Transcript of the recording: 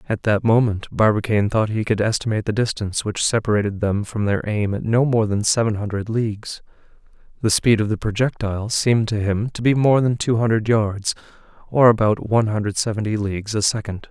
At that moment, Barbicane thought he could estimate the distance which separated them from their aim at no more than 700 leagues. The speed of the projectile seemed to him to be more than 200 yards, or about 170 leagues a second.